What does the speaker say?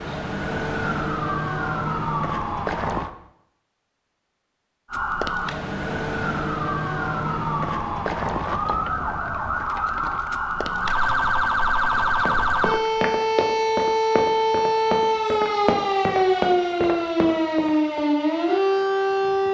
(no speech)